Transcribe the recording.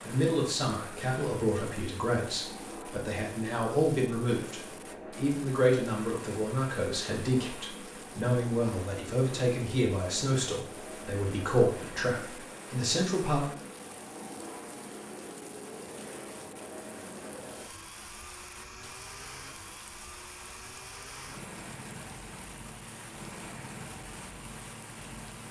In the middle of summer, cattle are brought up here to graze, but they had now all been removed. Even the greater number of the guanacos had decamped, knowing well that if overtaken here by a snowstorm, they would be caught in a trap. In the central part